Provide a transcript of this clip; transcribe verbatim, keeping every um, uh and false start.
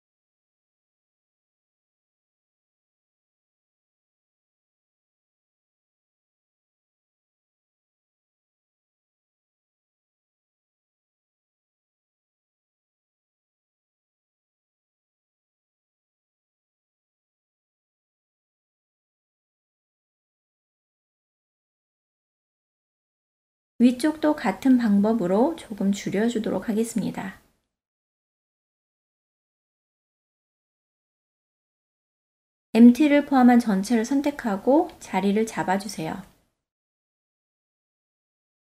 위쪽도 같은 방법으로 조금 줄여주도록 하겠습니다. 엠티를 포함한 전체를 선택하고 자리를 잡아주세요.